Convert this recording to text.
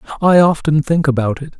I often think about it.